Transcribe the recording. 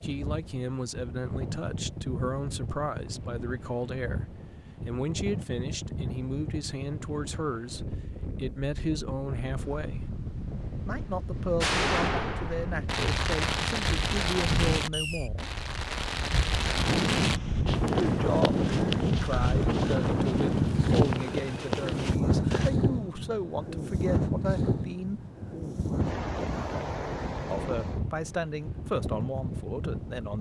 She, like him, was evidently touched, to her own surprise, by the recalled air, and when she had finished, and he moved his hand towards hers, it met his own halfway. Might not the pearls have gone back to their natural state, simply give the emerald no more? Good job, he cried, turning to him, falling again to their knees. I do so want to forget what I have been. By standing first on one foot and then on